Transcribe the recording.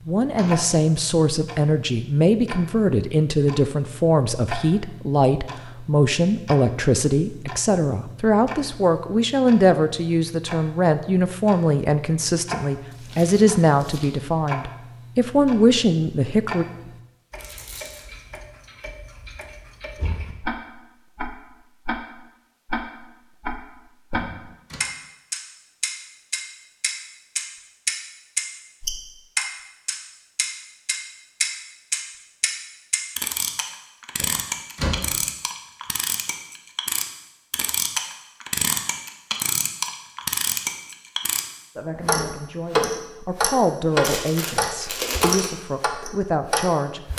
One and the same source of energy may be converted into the different forms of heat, light, motion, electricity, etc. Throughout this work, we shall endeavor to use the term rent uniformly and consistently as it is now to be defined. If one wishing the hickory of economic enjoyment are called durable agents. The usufruct without charge